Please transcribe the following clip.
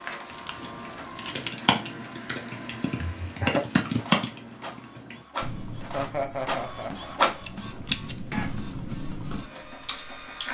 (no speech)